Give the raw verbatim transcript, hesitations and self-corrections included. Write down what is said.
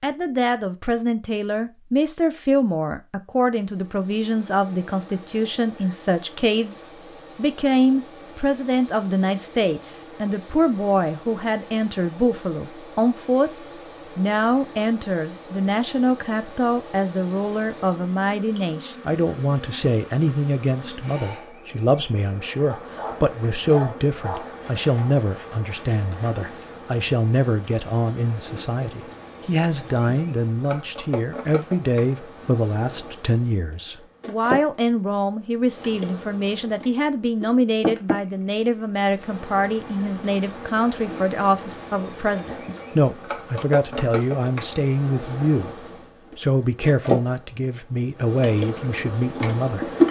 At the death of President Taylor, Mister Fillmore, according to the provisions of the Constitution in such case, became President of the United States, and the poor boy who had entered Buffalo on foot now entered the national capital as the ruler of a mighty nation. I don't want to say anything against Mother. She loves me, I'm sure, but we're so different. I shall never understand Mother. I shall never get on in society. He has dined and lunched here every day for the last ten years. While in Rome, he received information that he had been nominated by the Native American Party in his native country for the office of president. No, I forgot to tell you I'm staying with you. So be careful not to give me away if you should meet my mother.